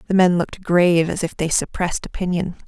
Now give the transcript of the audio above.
The men looked grave, as if they suppressed opinion.